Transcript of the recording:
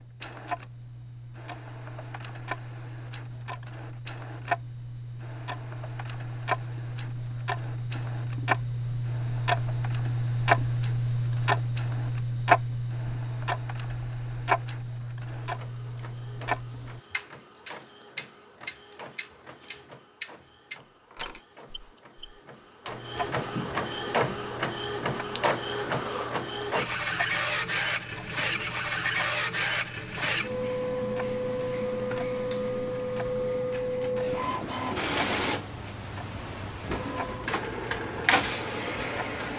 (no speech)